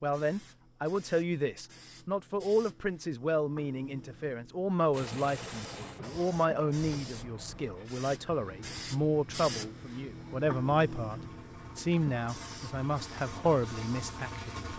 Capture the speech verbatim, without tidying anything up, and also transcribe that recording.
Well then, I will tell you this. Not for all of Prince's well-meaning interference, or Moa's life concern, or my own need of your skill, will I tolerate more trouble from you. Whatever my part, it seemed now that I must have horribly misacted.